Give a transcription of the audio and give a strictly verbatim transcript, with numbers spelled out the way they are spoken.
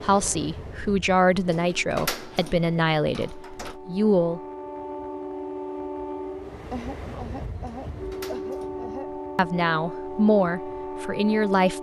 Halsey, who jarred the nitro, had been annihilated. You'll have now more, for in your life